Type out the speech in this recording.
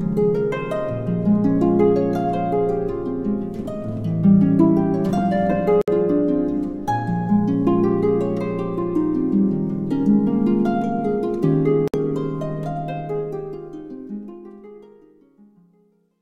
(no speech)